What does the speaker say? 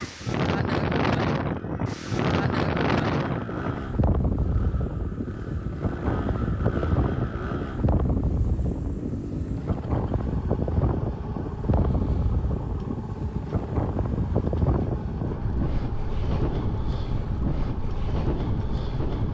(no speech)